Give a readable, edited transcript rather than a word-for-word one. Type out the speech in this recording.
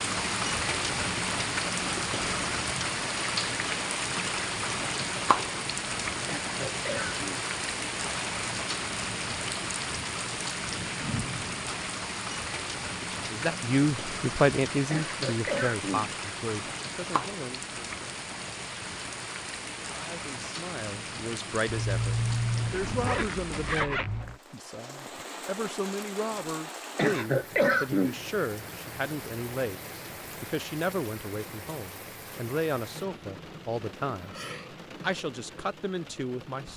Is that you who played Aunt Izzy? Or you're very fast asleep? Cousin Helen, eyes and smile was bright as ever. There's robbers under the bed, he sighed. Ever so many robbers. But he was sure she hadn't any legs, because she never went away from home, and lay on a sofa all the time. I shall just cut them in two with my